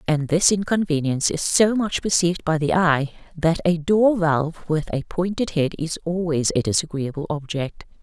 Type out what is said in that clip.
And this inconvenience is so much perceived by the eye that a door valve with a pointed head is always a disagreeable object.